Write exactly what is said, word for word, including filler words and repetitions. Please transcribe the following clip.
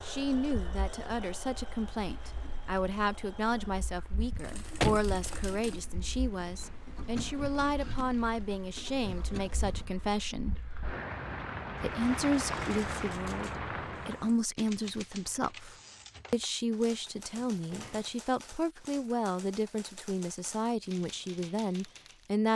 She knew that to utter such a complaint, I would have to acknowledge myself weaker or less courageous than she was, and she relied upon my being ashamed to make such a confession. It answers with the world. It almost answers with himself. Did she wish to tell me that she felt perfectly well the difference between the society in which she was then and that